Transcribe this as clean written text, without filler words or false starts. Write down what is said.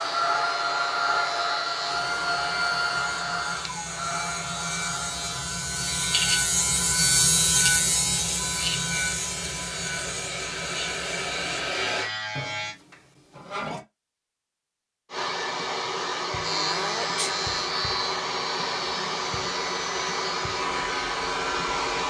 (no speech)